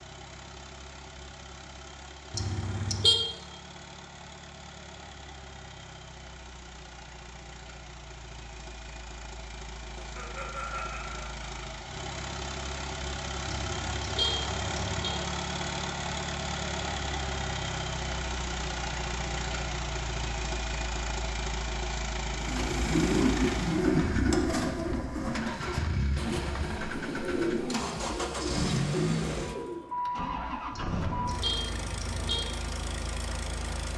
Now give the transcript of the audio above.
(no speech)